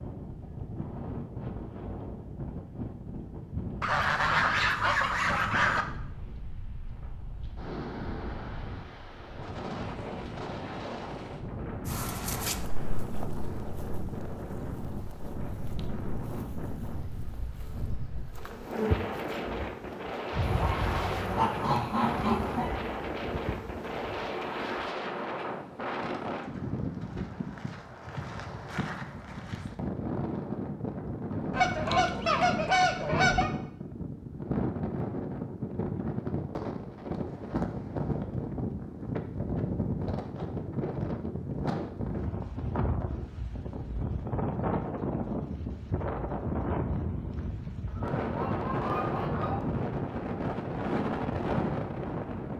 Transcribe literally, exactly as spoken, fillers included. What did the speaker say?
(no speech)